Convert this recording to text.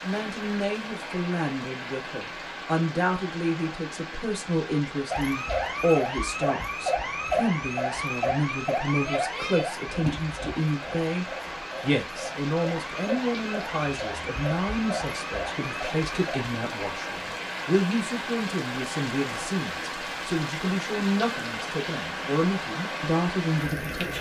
Manton may have philandered with her. Undoubtedly, he takes a personal interest in all his stars. Can I saw remember the promoter's close attentions to Eve Bay? Yes, in almost anyone in the prize list of 9 suspects could have placed it in that washroom. Will you superintend the assembly of the scenes, so that you can be sure nothing is taken out or omitted? Darted into the protection